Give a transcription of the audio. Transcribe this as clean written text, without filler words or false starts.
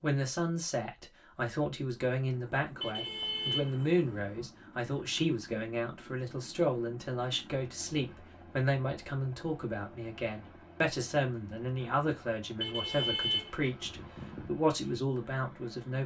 When the sun set, I thought he was going in the back way, and when the moon rose, I thought she was going out for a little stroll until I should go to sleep, when they might come and talk about me again. Better sermon than any other clergyman whatever could have preached, but what it was all about was of no